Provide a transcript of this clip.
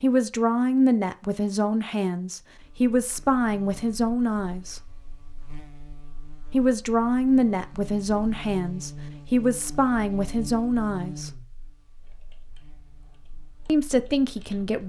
He was drawing the net with his own hands. He was spying with his own eyes. He was drawing the net with his own hands. He was spying with his own eyes. Seems to think he can get